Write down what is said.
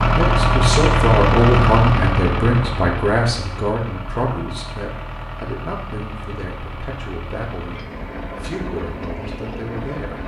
Plots for Silthar are overrun and their bricks by grass and garden produce that, had it not been for their perpetual babbling, few would have noticed that they were there.